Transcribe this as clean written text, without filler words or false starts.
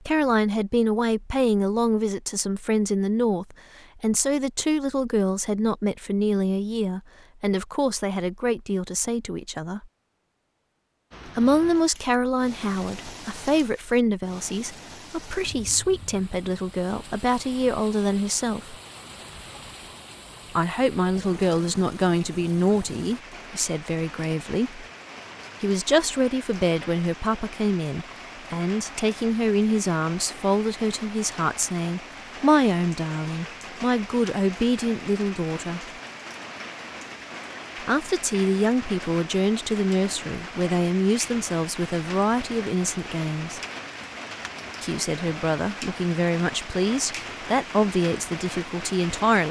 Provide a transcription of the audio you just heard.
Caroline had been away paying a long visit to some friends in the north, and so the two little girls had not met for nearly a year, and of course they had a great deal to say to each other. Among them was Caroline Howard, a favourite friend of Elsie's, a pretty sweet-tempered little girl about a year older than herself. "I hope my little girl is not going to be naughty," he said very gravely. He was just ready for bed when her papa came in, and, taking her in his arms, folded her to his heart, saying, "My own darling, my good, obedient little daughter." After tea, the young people adjourned to the nursery, where they amused themselves with a variety of innocent games. "Thank you," said her brother, looking very much pleased. "That obviates the difficulty entirely.